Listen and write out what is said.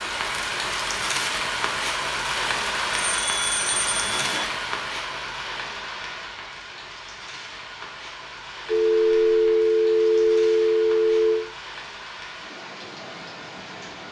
(no speech)